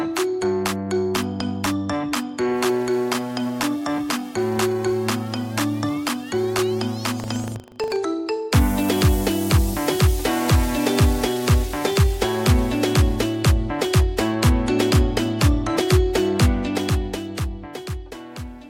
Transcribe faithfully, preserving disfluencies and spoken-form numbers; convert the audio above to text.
(no speech)